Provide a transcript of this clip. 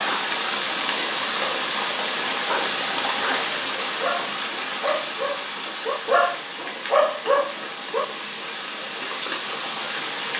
(no speech)